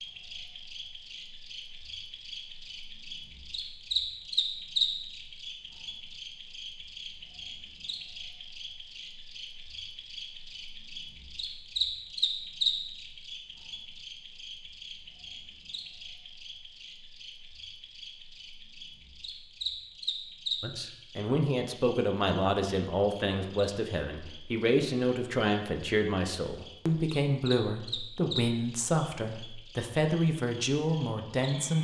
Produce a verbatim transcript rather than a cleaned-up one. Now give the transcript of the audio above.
And when he had spoken of my lot as in all things blessed of heaven, he raised a note of triumph and cheered my soul. The moon became bluer, the wind softer, the feathery verdure more dense and